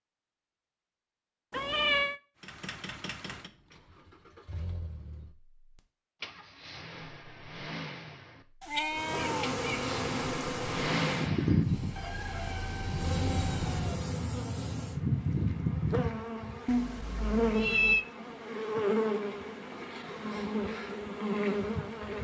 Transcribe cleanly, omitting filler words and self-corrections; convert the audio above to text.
(no speech)